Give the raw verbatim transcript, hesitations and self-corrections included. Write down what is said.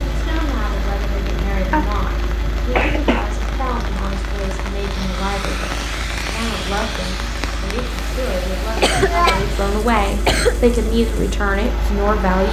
It's no matter whether they get married or not. Neither of us have found the honest boys and made them a livelihood. I don't love them, and if you could, would love them. They've thrown away. They could neither return it nor value